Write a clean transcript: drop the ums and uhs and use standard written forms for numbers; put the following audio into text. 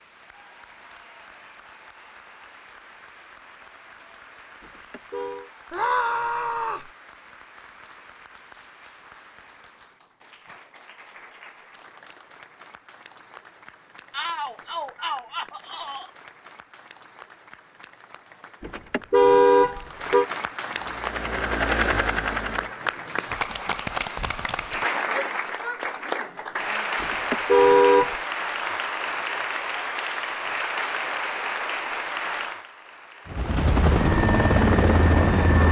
(no speech)